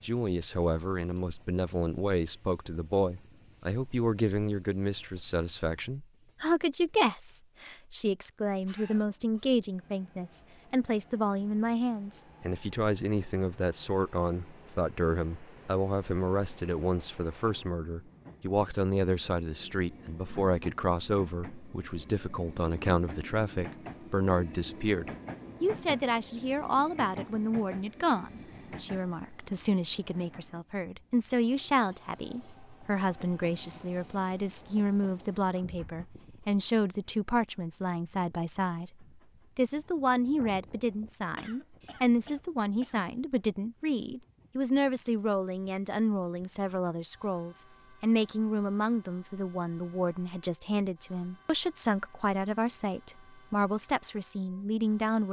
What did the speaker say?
Julius, however, in a most benevolent way, spoke to the boy. "I hope you are giving your good mistress satisfaction?" "How could you guess?" she exclaimed with a most engaging frankness, and placed the volume in my hands. "And if he tries anything of that sort on," thought Durham, "I will have him arrested at once for the first murder." He walked on the other side of the street, and before I could cross over, which was difficult on account of the traffic, Bernard disappeared. "You said that I should hear all about it when the warden had gone," she remarked, as soon as she could make herself heard. "And so you shall, Tabby," her husband graciously replied, as he removed the blotting paper and showed the 2 parchments lying side by side. "This is the one he read but didn't sign, and this is the one he signed but didn't read." He was nervously rolling and unrolling several other scrolls, and making room among them for the one the warden had just handed to him. The bush had sunk quite out of our sight. Marble steps were seen, leading downward